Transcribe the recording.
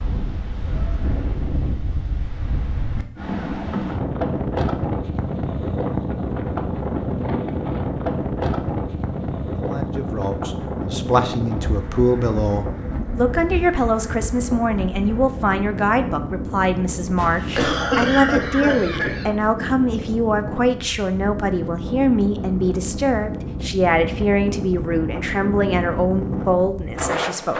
Avalanche of rocks splashing into a pool below. "Look under your pillows Christmas morning and you will find your guidebook," replied Mrs. March. "I love it dearly, and I'll come if you are quite sure nobody will hear me and be disturbed," she added, fearing to be rude and trembling at her own boldness as she spoke.